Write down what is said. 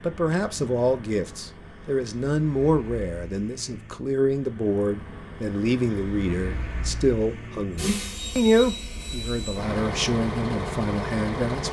But perhaps of all gifts, there is none more rare than this of clearing the board and leaving the reader still hungry. You heard the latter assuring him with a final hand grasp.